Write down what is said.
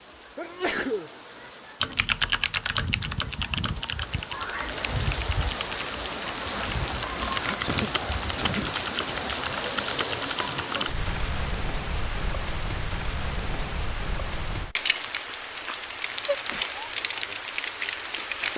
(no speech)